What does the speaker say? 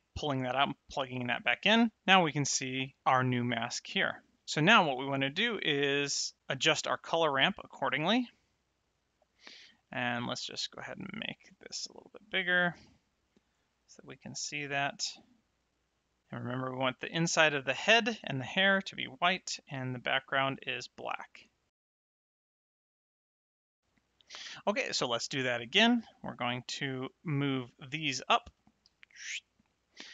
Pulling that out and plugging that back in, now we can see our new mask here. So now what we want to do is adjust our color ramp accordingly. And let's just go ahead and make this a little bit bigger so that we can see that. And remember, we want the inside of the head and the hair to be white and the background is black. Okay, so let's do that again. We're going to move these up.